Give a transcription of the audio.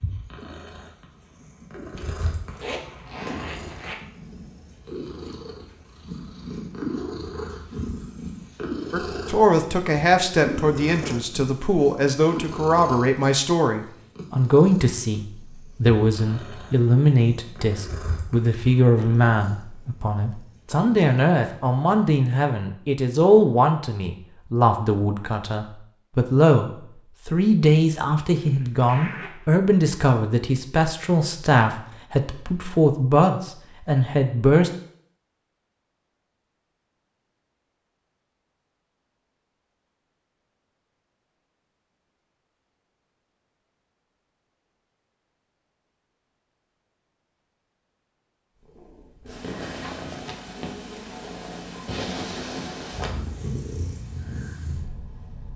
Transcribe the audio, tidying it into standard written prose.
Torvald took a half-step toward the entrance to the pool as though to corroborate my story. On going to see, there was an illuminated disc with the figure of a man upon it. "Sunday on earth or Monday in heaven, it is all one to me," laughed the woodcutter. But lo! 3 days after he had gone, Urban discovered that his pastoral staff had put forth buds and had burst